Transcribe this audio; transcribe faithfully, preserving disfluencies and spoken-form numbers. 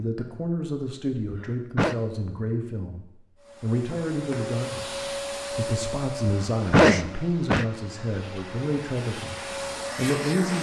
that the corners of the studio draped themselves in gray film and retired into the darkness, that the spots in his eyes and the pains across his head were very troublesome, and that lazy